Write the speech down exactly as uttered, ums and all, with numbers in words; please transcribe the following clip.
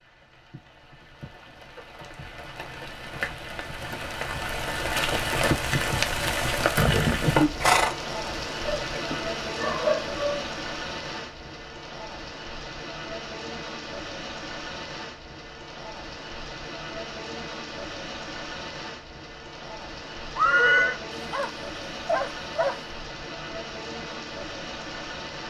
(no speech)